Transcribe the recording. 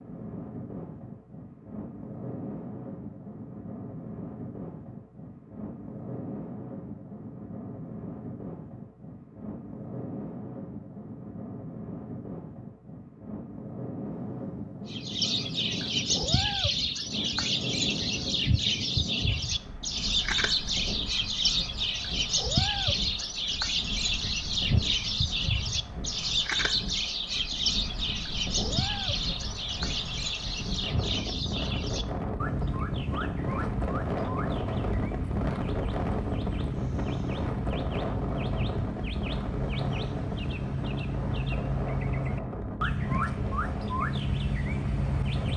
(no speech)